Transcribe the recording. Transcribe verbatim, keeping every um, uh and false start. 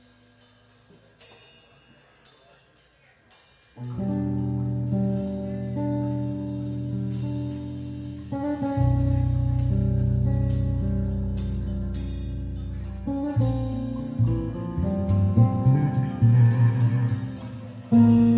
(no speech)